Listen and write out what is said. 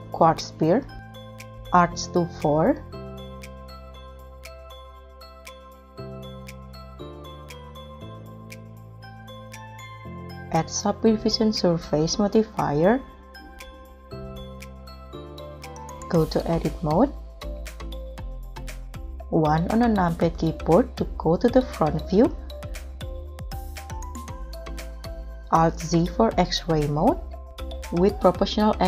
quartz sphere, Archtube 4, add subdivision surface modifier, go to edit mode, 1 on a numpad keyboard to go to the front view, Alt Z for X-ray mode with proportional